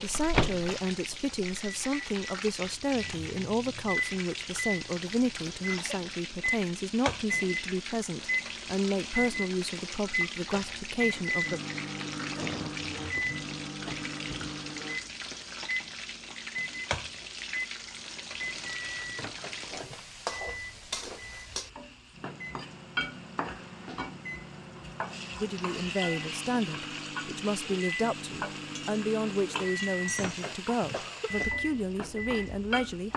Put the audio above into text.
The sanctuary and its fittings have something of this austerity in all the cults in which the saint or divinity to whom the sanctuary pertains is not conceived to be present, and make personal use of the property for the gratification of the... rigidly invariable standard, which must be lived up to, and beyond which there is no incentive to go, of a peculiarly serene and leisurely